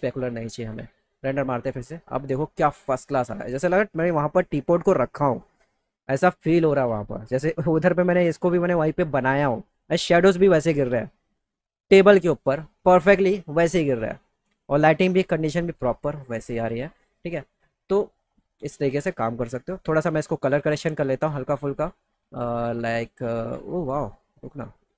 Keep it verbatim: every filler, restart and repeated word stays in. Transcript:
Specular नहीं चाहिए हमें। रेंडर मारते हैं फिर से। अब देखो क्या फर्स्ट क्लास आ रहा है, जैसे लगा मैं वहाँ पर टीपॉट को रखा हूँ, ऐसा फील हो रहा है वहाँ पर, जैसे उधर पे मैंने इसको भी मैंने वहीं पे बनाया हूँ। शेडोज भी वैसे गिर रहे हैं टेबल के ऊपर, परफेक्टली वैसे ही गिर रहा है, और लाइटिंग भी कंडीशन भी प्रॉपर वैसे ही आ रही है। ठीक है, तो इस तरीके से काम कर सकते हो। थोड़ा सा मैं इसको कलर करेक्शन कर लेता हूँ हल्का फुल्का, लाइक ओ वाह रुकना,